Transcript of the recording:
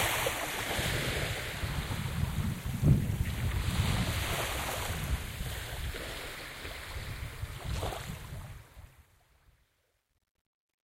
(no speech)